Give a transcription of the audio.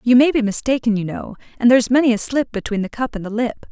You may be mistaken, you know, and there's many a slip between the cup and the lip.